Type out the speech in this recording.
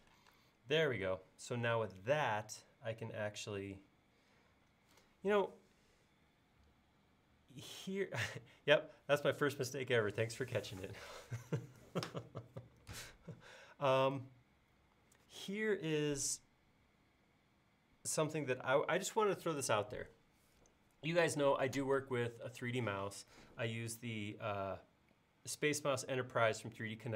There we go. So now with that, I can actually, you know, here, yep, that's my first mistake ever. Thanks for catching it. Here is something that I just wanted to throw this out there. You guys know I do work with a 3D mouse. I use the Space Mouse Enterprise from 3D Connect.